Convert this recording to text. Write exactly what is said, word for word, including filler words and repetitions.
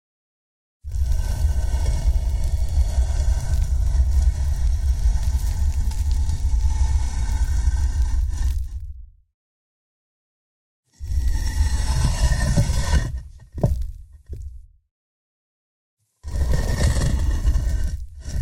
(no speech)